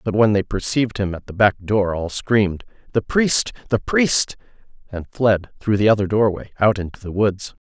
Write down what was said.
But when they perceived him at the back door, all screamed, "The priest! The priest!" and fled through the other doorway out into the woods.